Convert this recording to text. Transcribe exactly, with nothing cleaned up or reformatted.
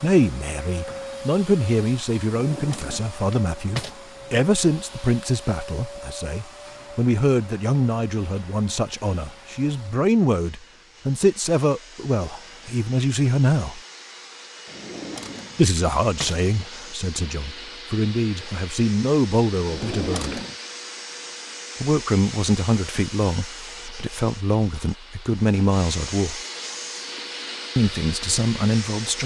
Nay, Mary, none can hear me save your own confessor, Father Matthew. Ever since the Prince's battle, I say, when we heard that young Nigel had won such honour, she is brainwode, and sits ever, well, even as you see her now. This is a hard saying, said Sir John, for indeed I have seen no bolder or better bird. The workroom wasn't a hundred feet long, but it felt longer than a good many miles I'd walked. Things to some uninvolved